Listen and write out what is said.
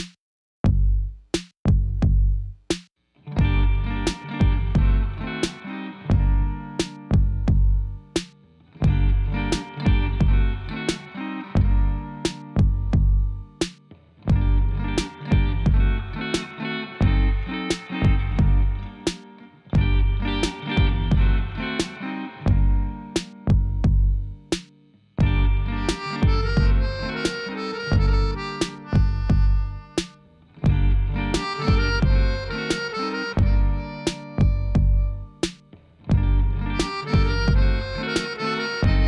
(no speech)